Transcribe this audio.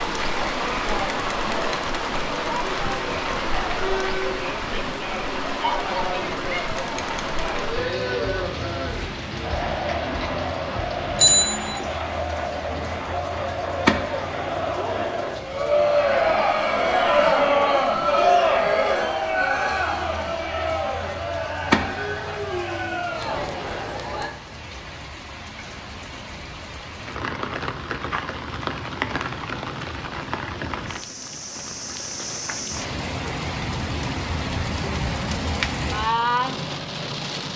(no speech)